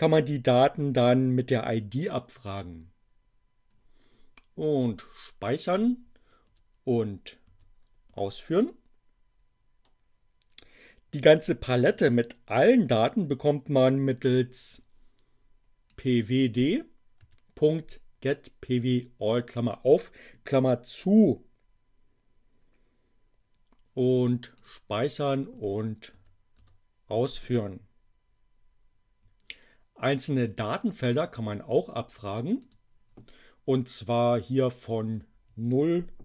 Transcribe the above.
kann man die Daten dann mit der ID abfragen. Und speichern und ausführen. Die ganze Palette mit allen Daten bekommt man mittels pwd.getPWAll Klammer auf, Klammer zu und speichern und ausführen. Einzelne Datenfelder kann man auch abfragen, und zwar hier von 0